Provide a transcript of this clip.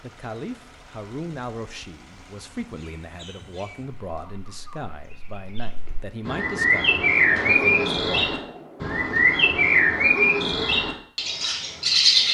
The Caliph Harun al-Rashid was frequently in the habit of walking abroad in disguise by night, that he might discover that he was right.